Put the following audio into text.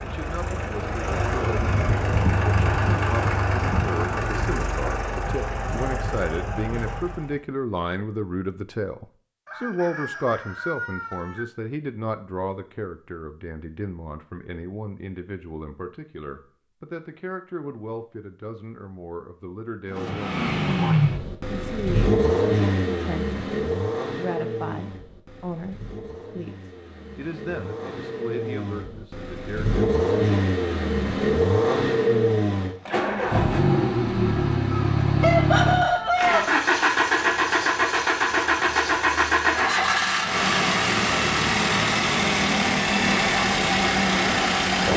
Now before the curve of the scimitar, the tip, when excited, being in a perpendicular line with the root of the tail. Sir Walter Scott himself informs us that he did not draw the character of Dandy Dinmont from any one individual in particular, but that the character would well fit a dozen or more of the Litterdale ratified owners, please. It is then that they display the alertness and the daredevil.